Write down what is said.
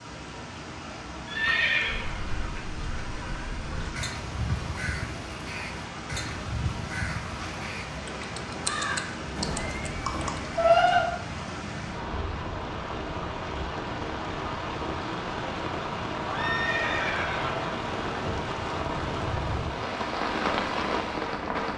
(no speech)